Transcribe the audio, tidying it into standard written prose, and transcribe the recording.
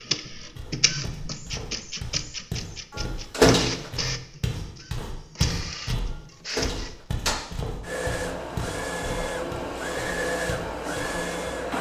(no speech)